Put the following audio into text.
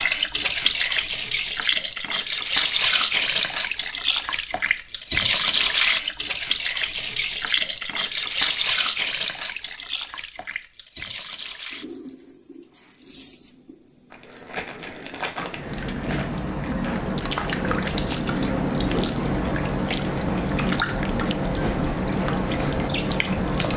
(no speech)